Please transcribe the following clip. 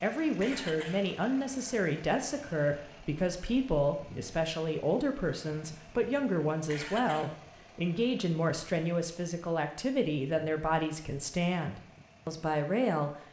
Every winter, many unnecessary deaths occur because people, especially older persons, but younger ones as well, engage in more strenuous physical activity than their bodies can stand. By rail,